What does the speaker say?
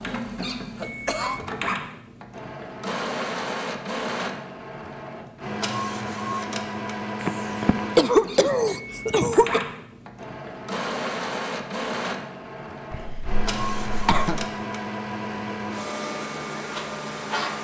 (no speech)